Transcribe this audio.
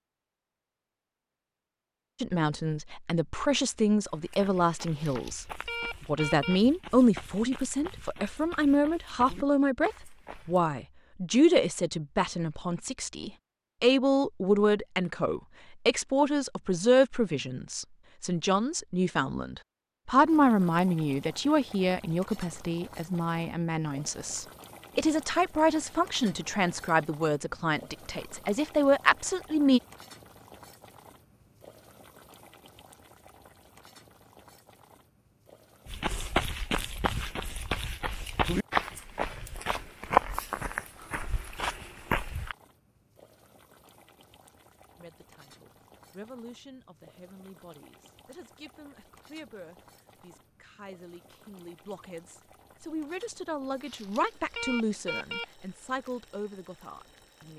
mountains and the precious things of the everlasting hills. What does that mean? Only 40% for Ephraim, I murmured, half below my breath. Why, Judah is said to batten upon 60. Abel, Woodward and Co., exporters of preserved provisions. St. John's, Newfoundland. Pardon my reminding you that you are here in your capacity as my amanuensis. It is a typewriter's function to transcribe the words a client dictates, as if they were absolutely me. Read the title, Revolution of the Heavenly Bodies. Let us give them a clear berth, these Kaiserly kingly blockheads. So we registered our luggage right back to Lucerne and cycled over the Gotthard.